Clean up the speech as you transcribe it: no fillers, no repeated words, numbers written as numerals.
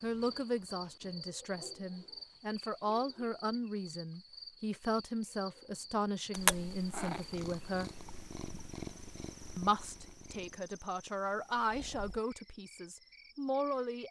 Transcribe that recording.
Her look of exhaustion distressed him, and for all her unreason, he felt himself astonishingly in sympathy with her. Must take her departure, or I shall go to pieces, morally